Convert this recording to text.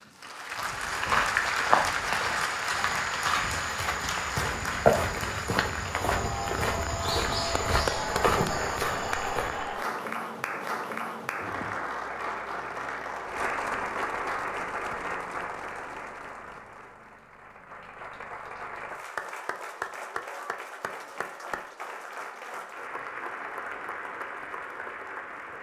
(no speech)